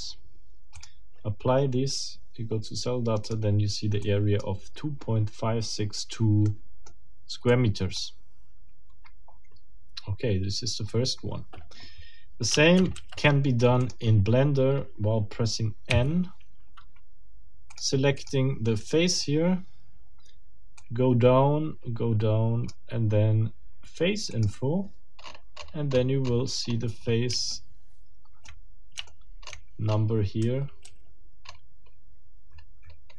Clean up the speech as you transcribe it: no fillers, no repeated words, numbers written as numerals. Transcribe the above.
Apply this, you go to cell data, then you see the area of 2.562 square meters. Okay, this is the first one. The same can be done in Blender while pressing N, selecting the face here, go down, and then face info, and then you will see the face number here.